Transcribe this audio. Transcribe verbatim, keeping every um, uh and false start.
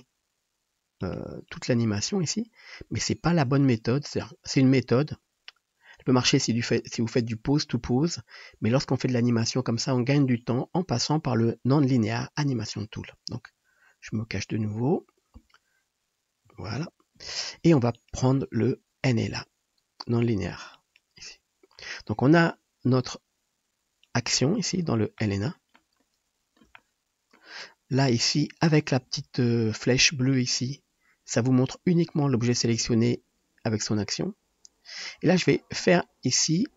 euh, toute l'animation ici, mais c'est pas la bonne méthode. C'est une méthode. Elle peut marcher si, du fait, si vous faites du pose to pose, mais lorsqu'on fait de l'animation comme ça, on gagne du temps en passant par le non-linear animation tool. Donc, je me cache de nouveau. Voilà. Et on va prendre le N L A, non-linear. Donc, on a notre action ici dans le L N A. Là, ici, avec la petite euh, flèche bleue ici, ça vous montre uniquement l'objet sélectionné avec son action. Et là, je vais faire ici